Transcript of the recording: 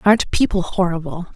Aren't people horrible?